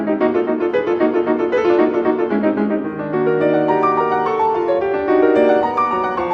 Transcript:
(no speech)